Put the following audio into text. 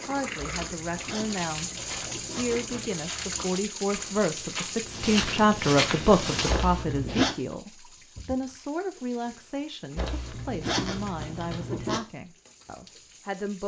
Hardly had the rector announced, "Here beginneth the 44th verse of the 16th chapter of the book of the prophet Ezekiel," than a sort of relaxation took place in the mind I was attacking. Had them